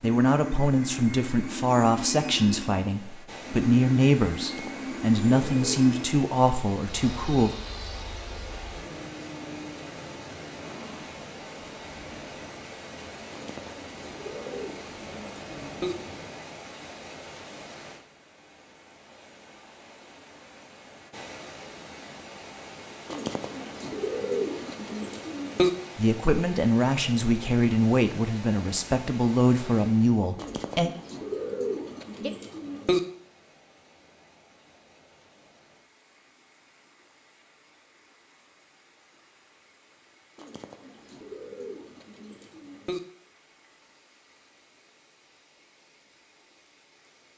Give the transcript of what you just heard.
They were not opponents from different far-off sections fighting, but near neighbors, and nothing seemed too awful or too cruel. The equipment and rations we carried in weight would have been a respectable load for a mule.